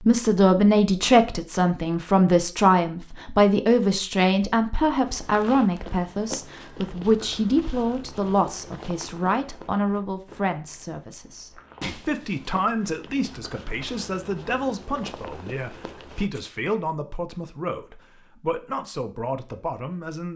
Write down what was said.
Mr. Daubeny detracted something from this triumph by the overstrained and perhaps ironic pathos with which he deplored the loss of his right honourable friend's services. 50 times at least as capacious as the Devil's Punch Bowl near Petersfield on the Portsmouth road, but not so broad at the bottom as in